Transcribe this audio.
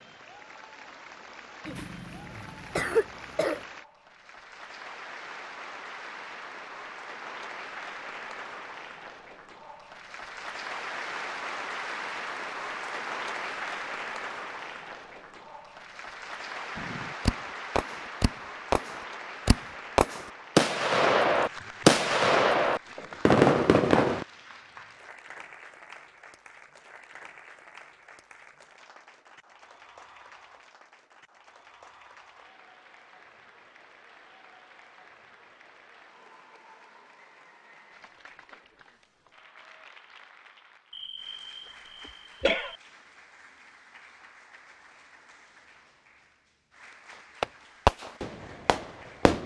(no speech)